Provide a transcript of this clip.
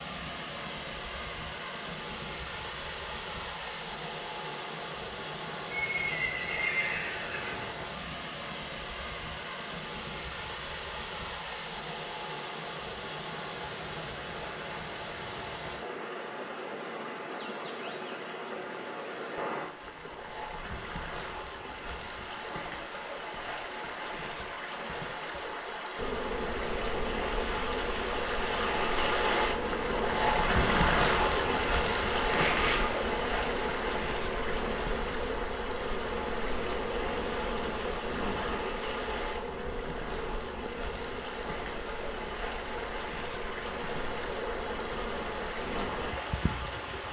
(no speech)